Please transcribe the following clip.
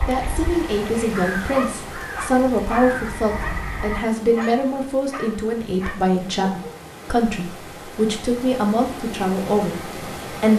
That singing ape is a young prince, son of a powerful thug, and has been metamorphosed into an ape by a Cham country, which took me a month to travel over. And